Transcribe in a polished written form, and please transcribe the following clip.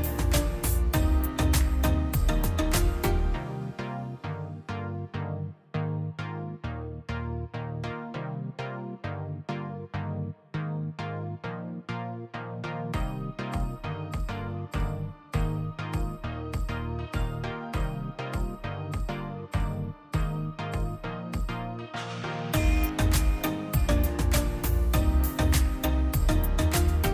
(no speech)